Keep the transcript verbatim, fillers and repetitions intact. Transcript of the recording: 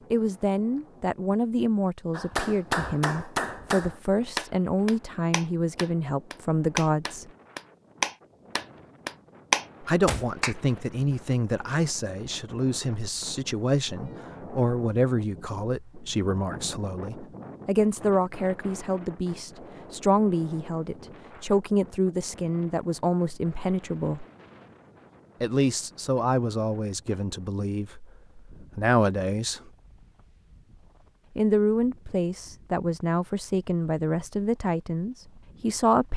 It was then that one of the immortals appeared to him. For the first and only time he was given help from the gods. I don't want to think that anything that I say should lose him his situation, or whatever you call it, she remarked slowly. Against the rock Heracles held the beast. Strongly he held it, choking it through the skin that was almost impenetrable. At least, so I was always given to believe. Nowadays... In the ruined place that was now forsaken by the rest of the Titans, he saw a